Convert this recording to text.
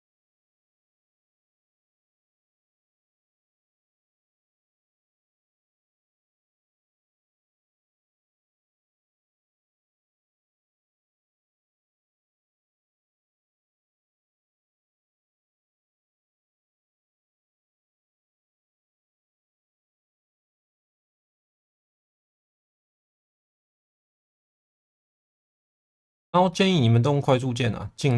然后建议你们都用快速键啊，尽